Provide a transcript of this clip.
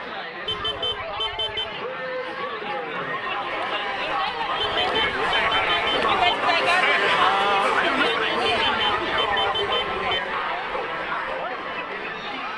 (no speech)